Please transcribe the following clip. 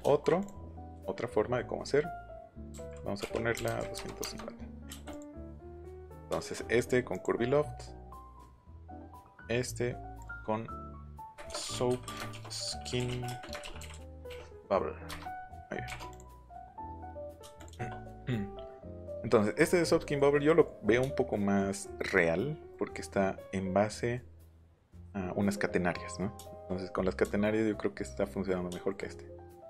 Otra forma de cómo hacer. Vamos a ponerla a 250. Entonces este con Curvy Loft, este con Soap Skin Bubble. Ahí. Entonces este de Soap Skin Bubble yo lo veo un poco más real porque está en base a unas catenarias, ¿no? Entonces con las catenarias yo creo que está funcionando mejor que este.